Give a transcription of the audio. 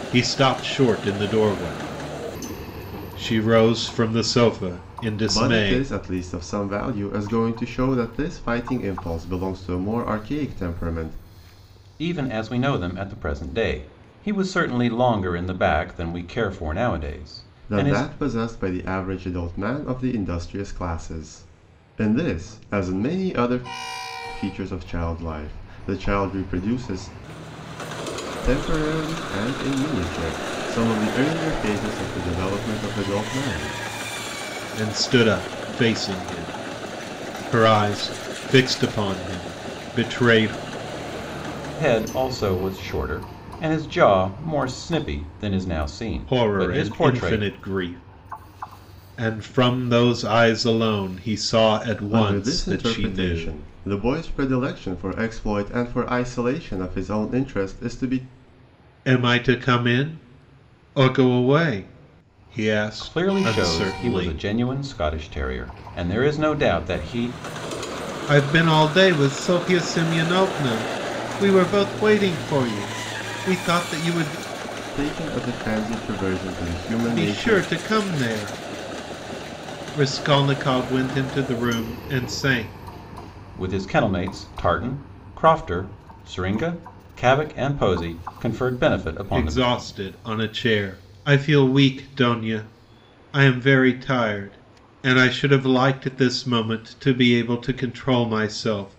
He stopped short in the doorway. She rose from the sofa in dismay. But it is at least of some value as going to show that this fighting impulse belongs to a more archaic temperament, even as we know them at the present day. He was certainly longer in the back than we care for nowadays, than that possessed by the average adult man of the industrious classes. In this, as in many other features of child life, the child reproduces temporarily and in miniature some of the earlier phases of the development of adult man. And stood up, facing him. Her eyes, fixed upon him, betrayed. Head also was shorter, and his jaw more snippy than is now seen. Horror and infinite grief. And from those eyes alone he saw at once that she knew. The boy's predilection for exploit and for isolation of his own interest is to be... Am I to come in, or go away? He asked. Clearly shows he was a genuine Scottish terrier, and there is no doubt that he... I've been all day with Sofia Semyonovna. We were both waiting for you. We thought that you would... Taken as a transient reversion to the human nature... Be sure to come there. Raskolnikov went into the room and sank. With his kennelmates, Tartan, Crofter, Syringa, Kavik, and Posey conferred benefit upon exhausted on a chair. I feel weak, Donya. I am very tired, and I should have liked at this moment to be able to control myself